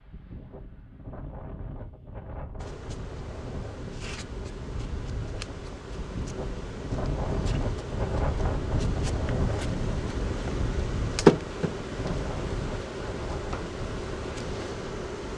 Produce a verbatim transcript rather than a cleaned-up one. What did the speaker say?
(no speech)